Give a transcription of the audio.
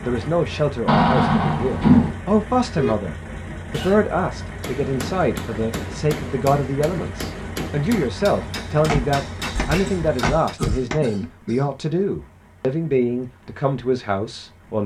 There is no shelter or house to be here. Oh, foster mother! The bird asked to get inside for the sake of the god of the elements. And you yourself tell me that anything that is asked in his name we ought to do. Living being to come to his house,